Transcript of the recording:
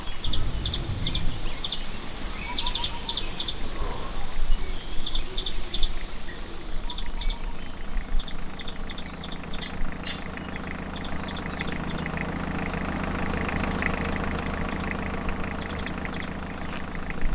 (no speech)